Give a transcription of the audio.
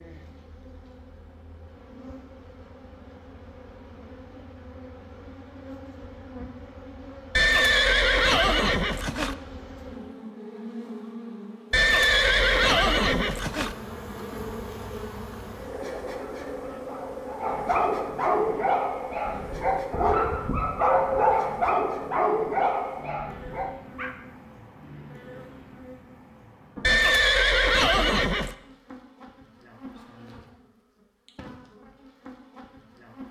(no speech)